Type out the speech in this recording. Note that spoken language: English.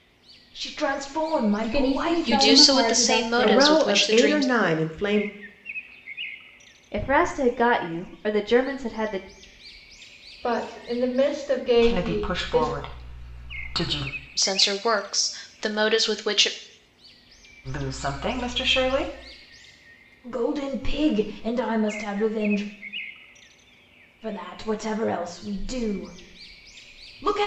She transformed my life. You do so with the same motives with which the dreams... 8 or 9 inflamed... If Rasta had got you, or the Germans had had the... But in the midst of gaiety... Heavy push forward. Did you... Sensor works. The motives with which it... Lose something, Mr. Shirley? Golden Pig, and I must have revenge for that, whatever else we do.